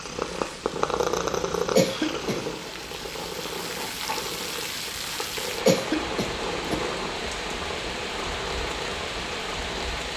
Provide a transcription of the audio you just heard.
(no speech)